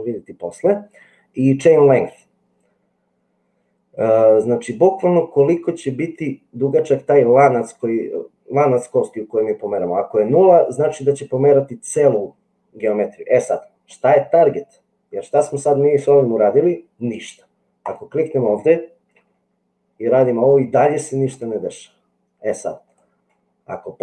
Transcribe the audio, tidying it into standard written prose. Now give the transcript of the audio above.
vidjeti posle, i chain length. Znači, bukvalno koliko će biti dugačak taj lanac kosti u kojem mi pomeramo. Ako je 0, znači da će pomerati celu geometriju. Sad, šta je target? Jer šta smo sad mi s ovim uradili? Ništa. Ako kliknemo ovde i radimo ovo, i dalje se ništa ne dešava. Sad, ako